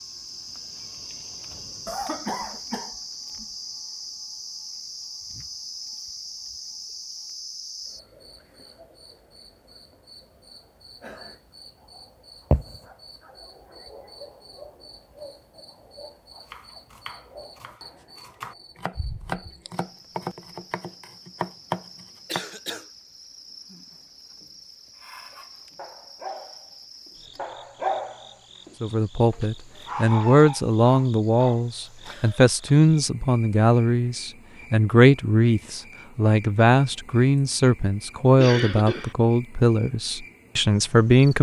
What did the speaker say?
Over the pulpit, and words along the walls, and festoons upon the galleries, and great wreaths like vast green serpents coiled about the gold pillars. For being